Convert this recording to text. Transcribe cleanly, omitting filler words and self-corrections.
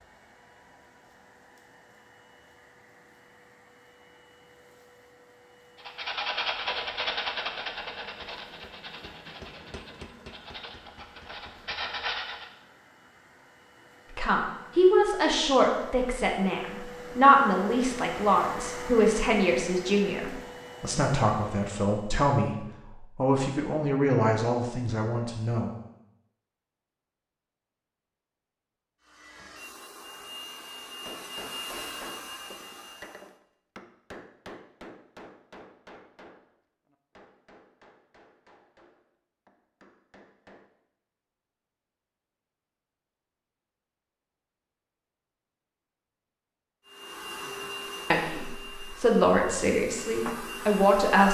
Come, he was a short, thick-set man, not in the least like Lawrence, who was 10 years his junior. Let's not talk about that, Phil. Tell me. Oh, if you could only realize all the things I want to know. Said Lawrence seriously. I want to ask